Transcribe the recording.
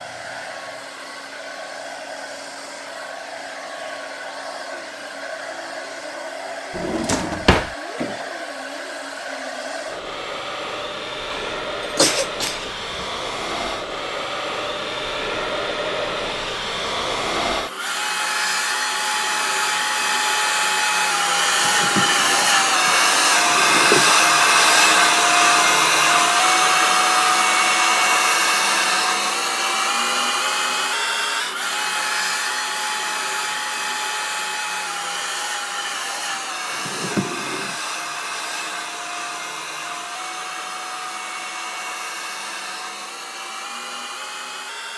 (no speech)